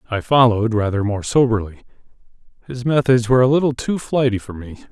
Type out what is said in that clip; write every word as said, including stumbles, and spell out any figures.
I followed rather more soberly. His methods were a little too flighty for me,